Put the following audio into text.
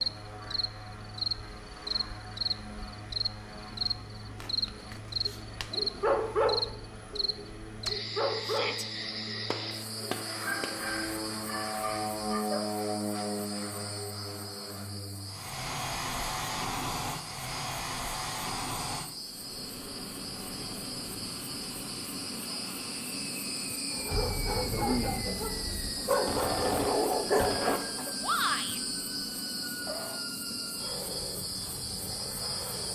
(no speech)